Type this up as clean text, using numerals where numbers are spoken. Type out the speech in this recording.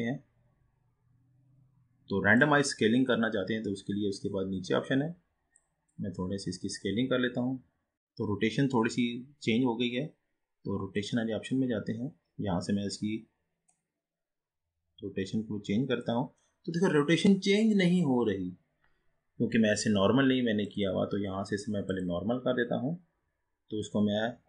हैं तो randomise scaling करना चाहते हैं तो उसके लिए उसके बाद नीचे ऑप्शन है, मैं थोड़े से इसकी स्केलिंग कर लेता हूँ। तो रोटेशन थोड़ी सी चेंज हो गई है, तो रोटेशन वाले ऑप्शन में जाते हैं, यहाँ से मैं इसकी रोटेशन को चेंज करता हूँ। तो देखो रोटेशन चेंज नहीं हो रही क्योंकि मैं ऐसे नॉर्मल नहीं मैंने किया हुआ, तो यहाँ से मैं पहले नॉर्मल कर देता हूँ। तो उसको मैं